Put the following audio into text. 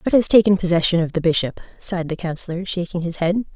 "What has taken possession of the bishop?" sighed the councillor, shaking his head.